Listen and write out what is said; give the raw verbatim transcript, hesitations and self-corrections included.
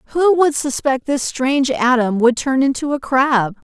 Who would suspect this strange atom would turn into a crab?